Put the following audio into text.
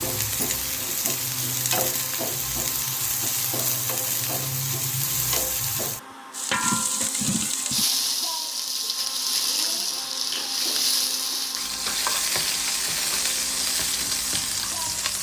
(no speech)